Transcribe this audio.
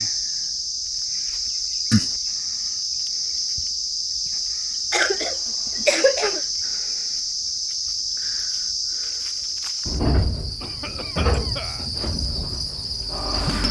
(no speech)